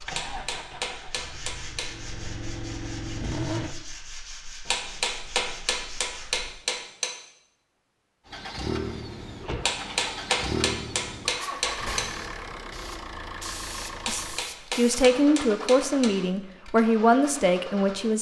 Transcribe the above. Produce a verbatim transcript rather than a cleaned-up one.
He was taken to a coursing meeting where he won the stake in which he was